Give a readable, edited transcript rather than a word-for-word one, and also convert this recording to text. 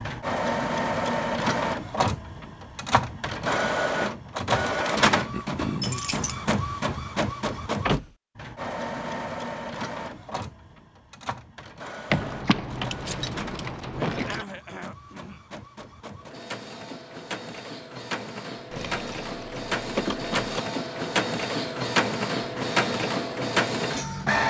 (no speech)